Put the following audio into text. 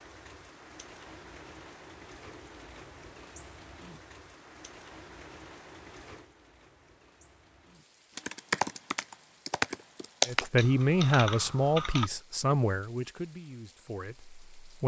That he may have a small piece somewhere which could be used for it.